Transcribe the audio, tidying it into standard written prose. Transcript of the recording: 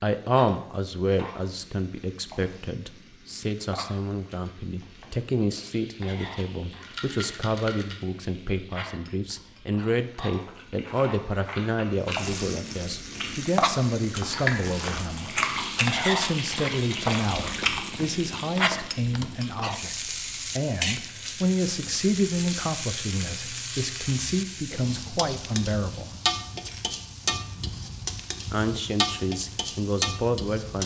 "I am, as well as can be expected," said Sir Simon grumpily, taking his seat near the table, which was covered with books and papers and briefs and red tape and all the paraphernalia of legal affairs. "To get somebody to stumble over him and curse him steadily for an hour is his highest aim and object, and when he has succeeded in accomplishing this, his conceit becomes quite unbearable." Ancient trees, and was both well